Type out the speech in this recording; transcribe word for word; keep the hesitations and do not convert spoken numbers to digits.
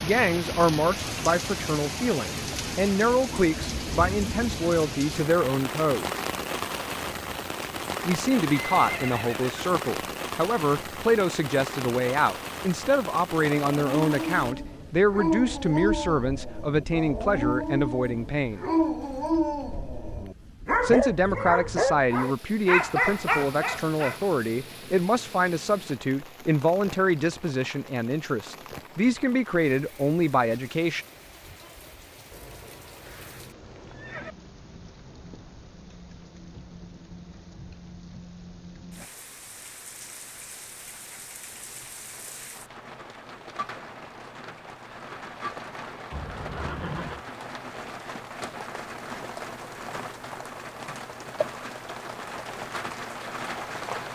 Gangs are marked by fraternal feeling, and narrow cliques by intense loyalty to their own code. We seem to be caught in a hopeless circle. However, Plato suggested a way out. Instead of operating on their own account, they are reduced to mere servants of attaining pleasure and avoiding pain. Since a democratic society repudiates the principle of external authority, it must find a substitute in voluntary disposition and interest. These can be created only by education.